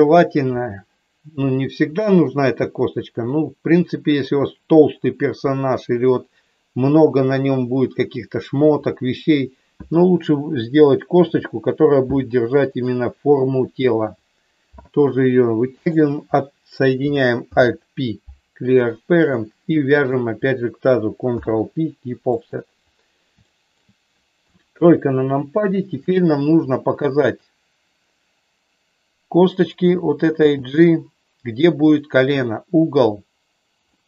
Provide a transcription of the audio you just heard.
Желательно, ну не всегда нужна эта косточка, ну в принципе, если у вас толстый персонаж или вот много на нем будет каких-то шмоток, вещей, но лучше сделать косточку, которая будет держать именно форму тела. Тоже ее вытягиваем, отсоединяем Alt-P Clear Parent и вяжем опять же к тазу Ctrl-P Keep Offset. Тройка на нампаде. Теперь нам нужно показать косточки от этой G, где будет колено, угол